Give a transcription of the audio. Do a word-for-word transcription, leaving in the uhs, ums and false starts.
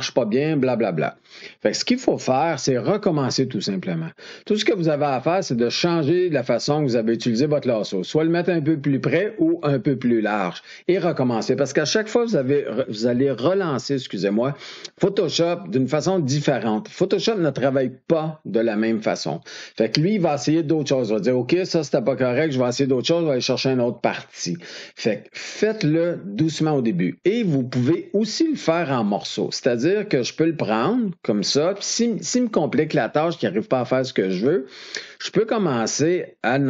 pas bien, blablabla. Fait que ce qu'il faut faire, c'est recommencer tout simplement. Tout ce que vous avez à faire, c'est de changer la façon que vous avez utilisé votre lasso. Soit le mettre un peu plus près ou un peu plus large. Et recommencer. Parce qu'à chaque fois, vous, avez, vous allez relancer, excusez-moi, Photoshop d'une façon différente. Photoshop ne travaille pas de la même façon. Fait que lui, il va essayer d'autres choses. Il va dire, OK, ça, c'était pas correct, je vais essayer d'autres choses, je vais aller chercher une autre partie. Fait que faites-le doucement au début. Et vous pouvez aussi le faire en morceaux. C'est-à-dire que je peux le prendre comme ça. Puis s'il si me complique la tâche, qu'il n'arrive pas à faire ce que je veux, je peux commencer à